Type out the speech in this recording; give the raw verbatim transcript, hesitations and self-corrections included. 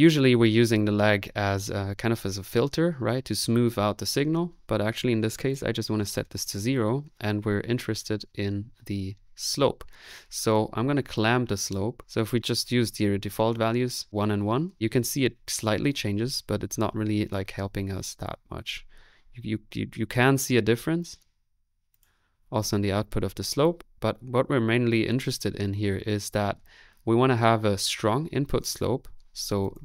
Usually we're using the lag as a, kind of as a filter, right, to smooth out the signal. But actually in this case, I just want to set this to zero, and we're interested in the slope. So I'm going to clamp the slope. So if we just use the default values, one and one, you can see it slightly changes, but it's not really like helping us that much. You, you, you can see a difference also in the output of the slope, but what we're mainly interested in here is that we want to have a strong input slope. So